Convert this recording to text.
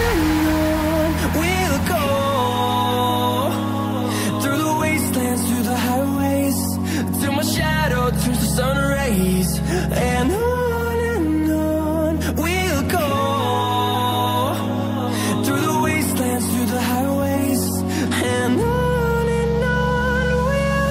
We'll go through the wastelands, through the highways, till my shadow turns to sun rays. And on we'll go through the wastelands, through the highways, and on.